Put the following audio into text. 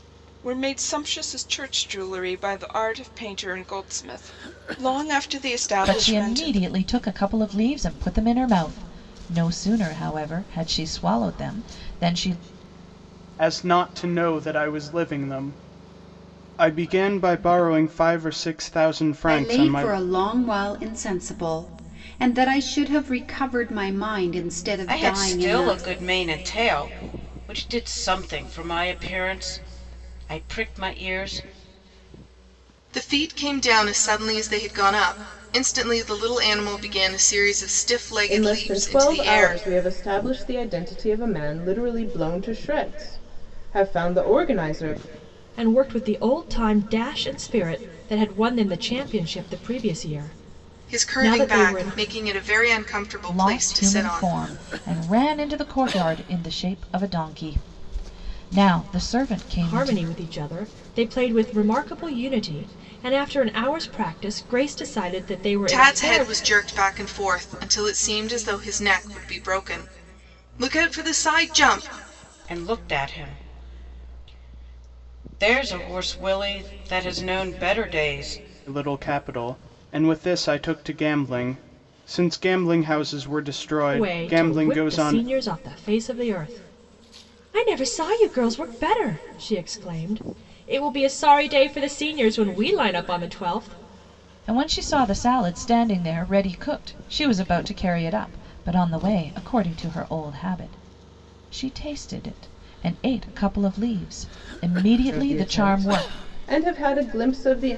were made sumptuous as church jewelry by the art of painter and goldsmith. Long after the establishment... But she immediately took a couple of leaves and put them in her mouth. No sooner, however, had she swallowed them, than she... as not to know that I was living them. I began by borrowing 5,000 or 6,000 francs on my... I lay for a long while insensible, and that I should have recovered my mind instead of dying. I had still a good mane and tail, which did something for my appearance. I pricked my ears. The feet came down as suddenly as they had gone up. Instantly the little animal began a series of stiff-legged leaps into the air. In less than 12 hours we have established the identity of a man literally blown to shreds, have found the organizer, and worked with the old-time dash and spirit that had won them the championship the previous year. His curving back, making it a very uncomfortable place to sit on. Form, and ran into the courtyard in the shape of a donkey. Now the servant came harmony with each other. They played with remarkable unity, and after an hour's practice, Grace decided that they were... Tad's head was jerked back and forth until it seemed as though his neck would be broken. "Look out for the side jump!" And looked at him. "There's a horse, Willie, that has known better days." Little capital, and with this I took to gambling. Since gambling houses were destroyed, gambling goes on... seniors off the face of the earth. "I never saw you girls work better," she exclaimed. "It will be a sorry day for the seniors when we line up on the 12th. And when she saw the salad standing there ready cooked, she was about to carry it up, but on the way, according to her old habit, she tasted it and ate a couple of leaves. Immediately the charm worked, and have had a glimpse of the